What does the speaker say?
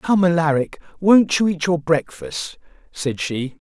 "Come, Alaric, won't you eat your breakfast?" said she.